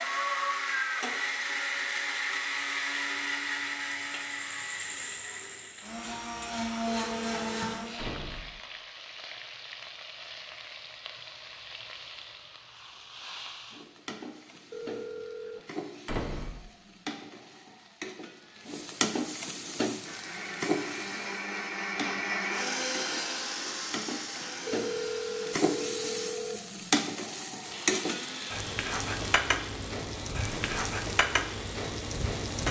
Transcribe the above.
(no speech)